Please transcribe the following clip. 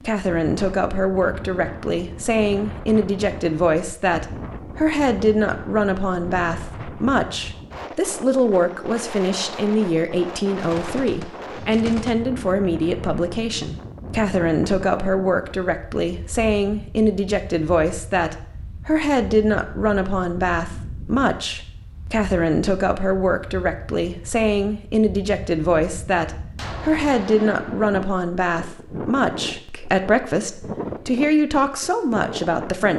Catherine took up her work directly, saying in a dejected voice that her head did not run upon Bath much. This little work was finished in the year 1803, and intended for immediate publication. Catherine took up her work directly, saying in a dejected voice that her head did not run upon Bath much. Catherine took up her work directly, saying in a dejected voice that her head did not run upon Bath much. At breakfast, to hear you talk so much about the French